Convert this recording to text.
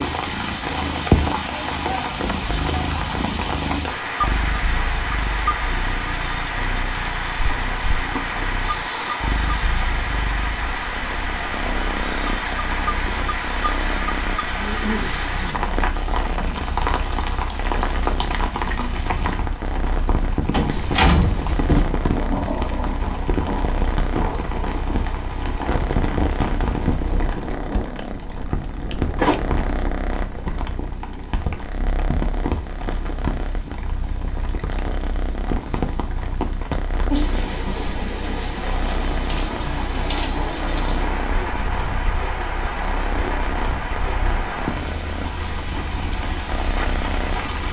(no speech)